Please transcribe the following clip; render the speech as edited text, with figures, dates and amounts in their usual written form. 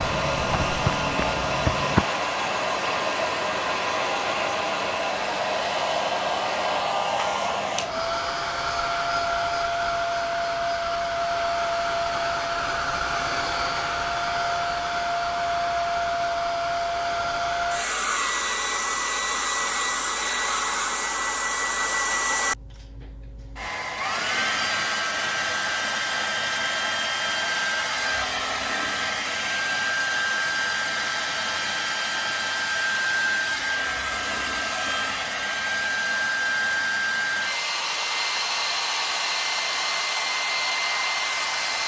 (no speech)